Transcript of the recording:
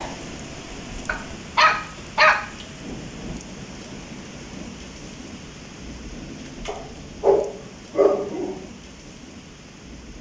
(no speech)